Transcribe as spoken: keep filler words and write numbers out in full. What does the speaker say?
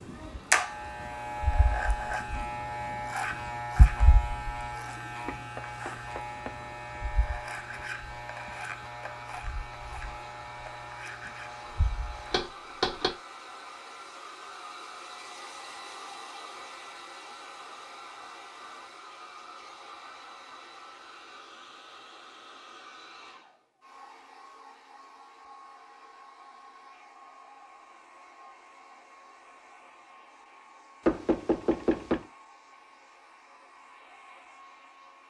(no speech)